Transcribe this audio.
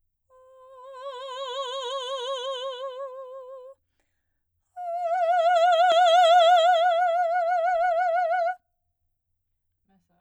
(no speech)